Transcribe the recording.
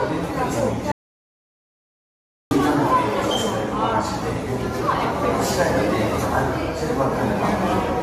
(no speech)